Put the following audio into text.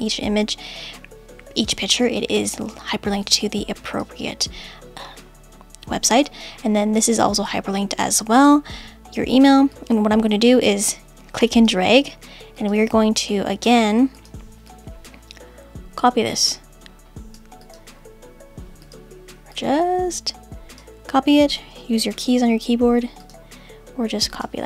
each image, each picture, it is hyperlinked to the appropriate website. And then this is also hyperlinked as well, your email. And what I'm going to do is click and drag, and we are going to again copy this. Just copy it, use your keys on your keyboard, or just copy